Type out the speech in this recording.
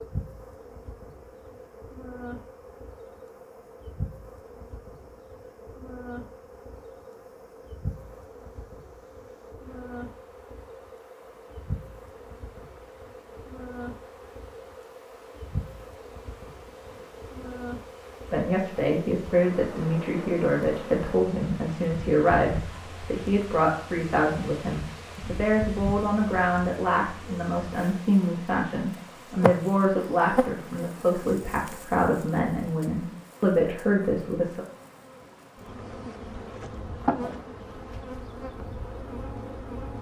Then yesterday he asserted that Dmitry Fyodorovich had told him as soon as he arrived that he had brought 3,000 with him. The bears rolled on the ground at last in the most unseemly fashion, amid roars of laughter from the closely packed crowd of men and women. Levitch heard this with a